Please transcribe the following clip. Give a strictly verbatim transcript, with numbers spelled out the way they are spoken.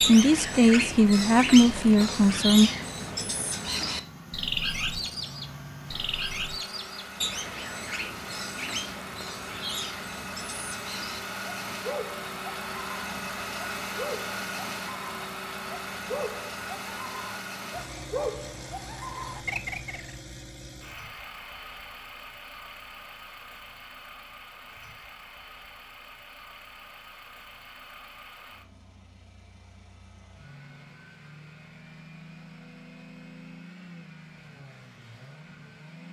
In this case, he will have no fear concerning